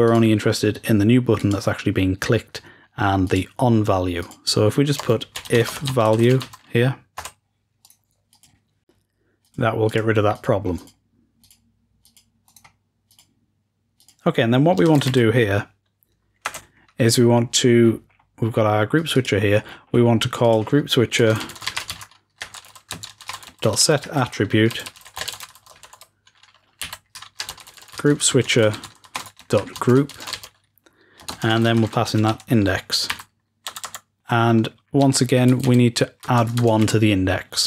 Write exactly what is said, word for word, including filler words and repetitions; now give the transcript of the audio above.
We're only interested in the new button that's actually being clicked and the on value. So if we just put if value here, that will get rid of that problem. Okay, and then what we want to do here is we want to, we've got our group switcher here, we want to call group switcher dot set attribute group switcher dot group, and then we'll pass in that index. And once again, we need to add one to the index.